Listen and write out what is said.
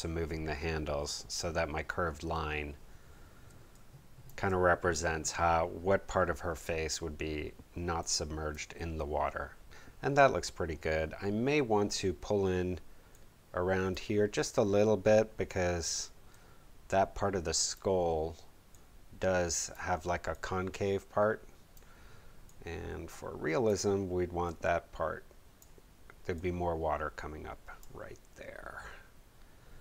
to moving the handles so that my curved line kind of represents what part of her face would be not submerged in the water. And that looks pretty good. I may want to pull in around here just a little bit because that part of the skull does have like a concave part, and for realism we'd want that part, there'd be more water coming up right there.